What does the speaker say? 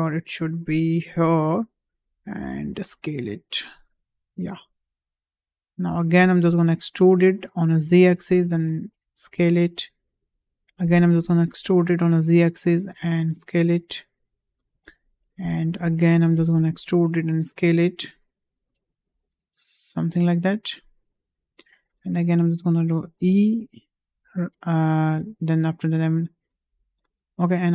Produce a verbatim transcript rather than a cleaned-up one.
or it should be here, and scale it. Yeah. Now again, I'm just going to extrude it on a z-axis, then scale it. Again, I'm just going to extrude it on a z-axis and scale it. And again, I'm just going to extrude it and scale it. Something like that. And again, I'm just going to do E. Uh, then after that, I'm okay. And